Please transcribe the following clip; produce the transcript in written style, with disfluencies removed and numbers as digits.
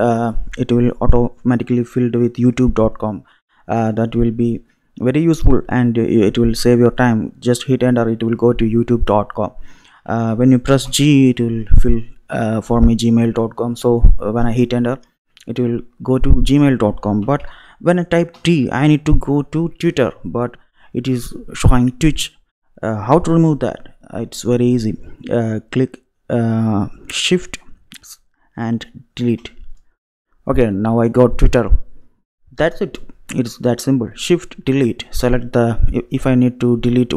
it will automatically filled with youtube.com. That will be very useful and it will save your time. Just hit enter, it will go to youtube.com. When you press G, it will fill for me gmail.com. so when I hit enter, it will go to gmail.com. but when I type T, I need to go to Twitter, but it is showing Twitch. How to remove that? It's very easy. Click shift and delete. Okay, now I got Twitter. That's it. It's that simple. Shift delete. Select the, if I need to delete